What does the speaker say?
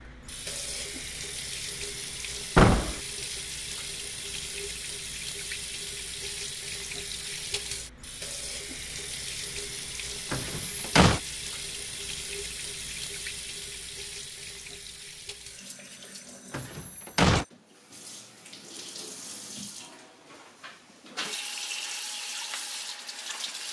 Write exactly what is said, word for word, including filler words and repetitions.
(no speech)